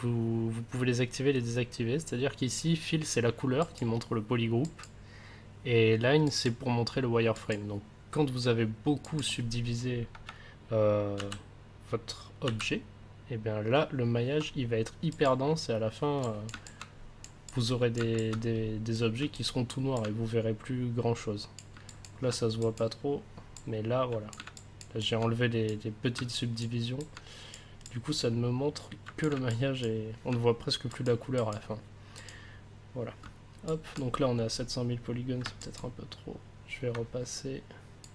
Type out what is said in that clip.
vous pouvez les activer et les désactiver. C'est-à-dire qu'ici, Fill, c'est la couleur qui montre le polygroup. Et Line, c'est pour montrer le wireframe. Donc, quand vous avez beaucoup subdivisé votre objet, et bien là, le maillage, il va être hyper dense et à la fin, vous aurez des objets qui seront tout noirs et vous verrez plus grand-chose. Là, ça se voit pas trop, mais là, voilà. Là, j'ai enlevé les petites subdivisions. Du coup, ça ne me montre que le maillage et on ne voit presque plus la couleur à la fin. Voilà. Hop, donc là, on est à 700 000 polygones, c'est peut-être un peu trop. Je vais repasser.